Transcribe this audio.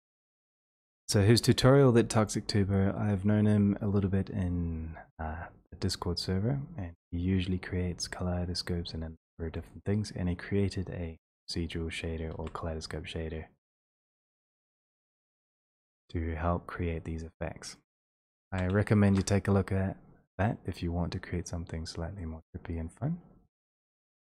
So his tutorial, Lit Toxic Tuber, I've known him a little bit in the Discord server, and he usually creates kaleidoscopes and a number of different things, and he created a procedural shader or kaleidoscope shader to help create these effects. I recommend you take a look at that if you want to create something slightly more trippy and fun.